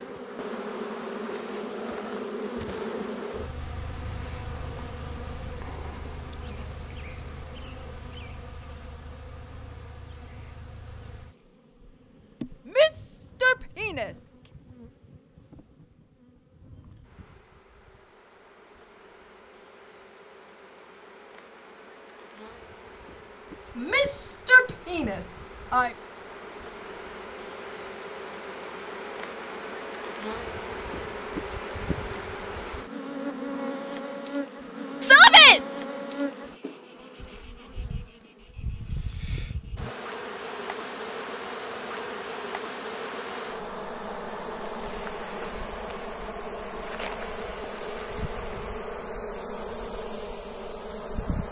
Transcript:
Mr. Penis! Mr. Penis! Stop it!